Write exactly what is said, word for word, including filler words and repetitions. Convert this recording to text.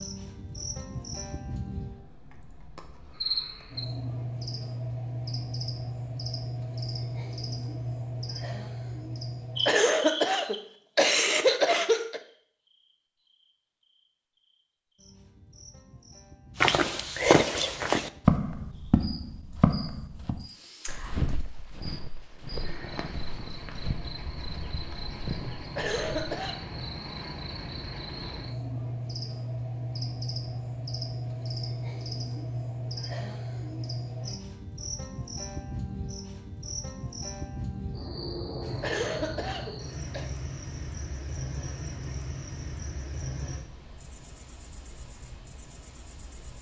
(no speech)